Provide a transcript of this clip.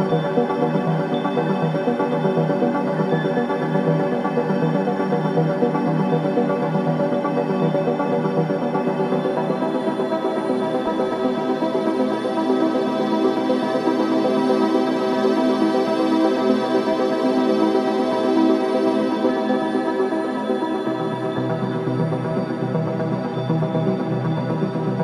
(no speech)